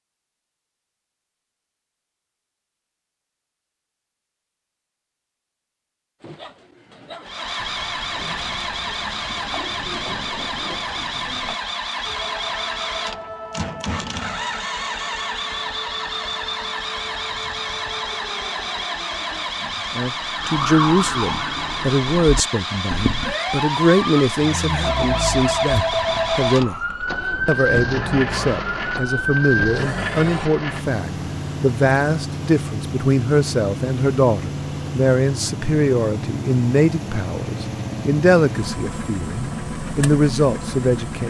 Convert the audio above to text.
To Jerusalem, not a word spoken by him, but a great many things have happened since that, have they not? Never able to accept as a familiar and unimportant fact the vast difference between herself and her daughter, therein superiority in native powers, in delicacy of feeling, in the results of education.